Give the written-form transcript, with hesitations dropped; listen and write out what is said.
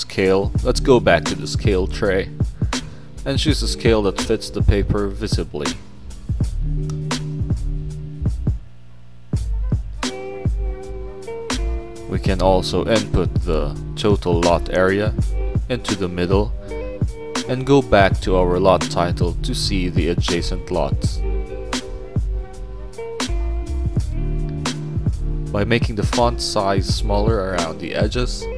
scale. Let's go back to the scale tray and choose a scale that fits the paper visibly. We can also input the total lot area into the middle and go back to our lot title to see the adjacent lots. By making the font size smaller around the edges,